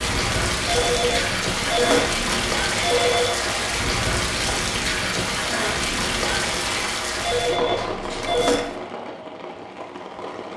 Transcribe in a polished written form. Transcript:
(no speech)